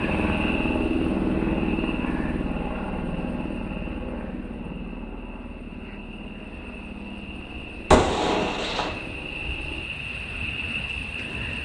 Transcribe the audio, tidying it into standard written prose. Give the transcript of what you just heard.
(no speech)